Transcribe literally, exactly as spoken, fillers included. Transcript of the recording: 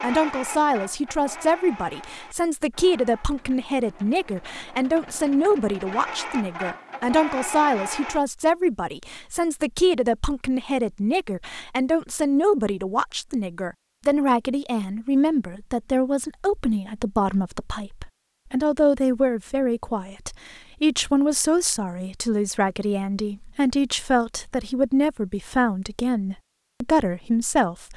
And Uncle Silas, he trusts everybody, sends the key to the pumpkin-headed nigger, and don't send nobody to watch the nigger. And Uncle Silas, he trusts everybody, sends the key to the pumpkin-headed nigger, and don't send nobody to watch the nigger. Then Raggedy Ann remembered that there was an opening at the bottom of the pipe. And although they were very quiet, each one was so sorry to lose Raggedy Andy, and each felt that he would never be found again. Gutter himself